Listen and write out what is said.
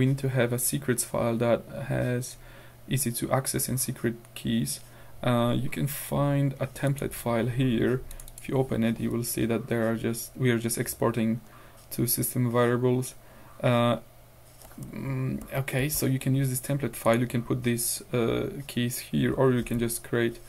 We need to have a secrets file that has easy to access and secret keys. You can find a template file here. If you open it, you will see that we are just exporting to system variables. Okay, so you can use this template file. You can put these keys here, or you can just create